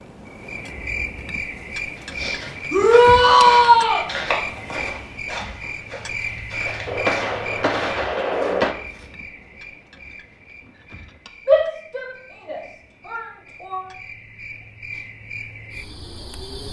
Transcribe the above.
(no speech)